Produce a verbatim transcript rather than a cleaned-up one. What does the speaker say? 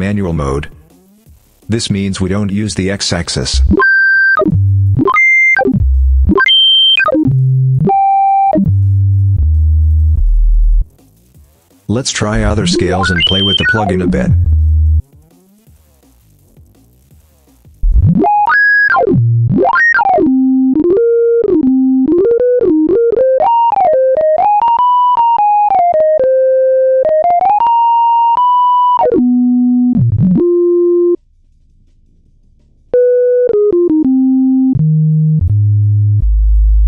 Manual mode. This means we don't use the X-axis. Let's try other scales and play with the plugin a bit.